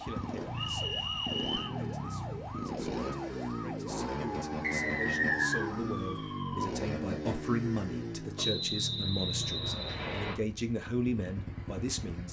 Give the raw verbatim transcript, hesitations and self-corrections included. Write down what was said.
killer pillars of greatest, greatest, greatest security and salvation of the soul in the world is attained by offering money to the churches and monasteries and engaging the holy men by this means